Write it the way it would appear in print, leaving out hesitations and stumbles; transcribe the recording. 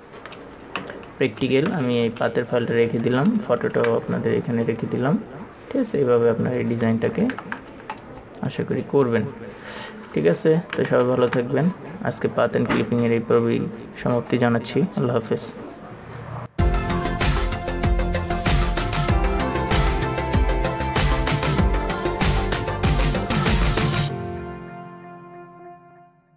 Practical আমি এই পাতের ফাইলটা রেখে দিলাম, ফটোটাও আপনাদের এখানে রেখে দিলাম। ঠিক আছে, এইভাবে আপনারা এই ডিজাইনটাকে আশা করি করবেন। ঠিক আছে, তো সবাই ভালো থাকবেন। আজকে পাত এন্ড ক্লিপিং এর এই পর্বে সমাপ্তি জানাচ্ছি। আল্লাহ হাফেজ।